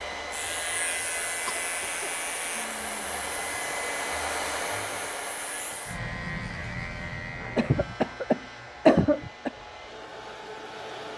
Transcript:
(no speech)